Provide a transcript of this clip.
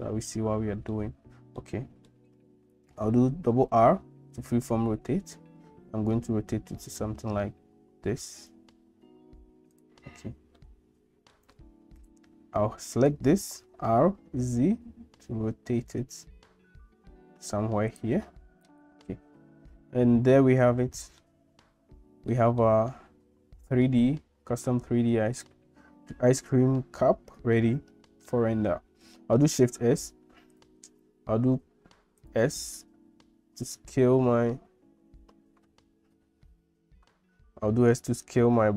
that we see what we are doing. Okay, I'll do double R to freeform rotate. I'm going to rotate it to something like this. Okay, I'll select this R Z to rotate it somewhere here. Okay, and there we have it. We have a 3D custom 3D ice cream cup ready for render. I'll do Shift S. I'll do S to scale my. I'll do S to scale my